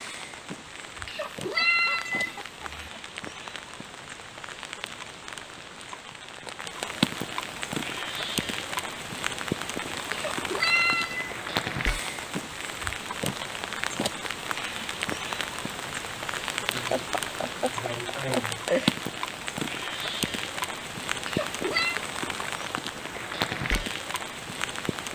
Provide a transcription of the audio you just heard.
(no speech)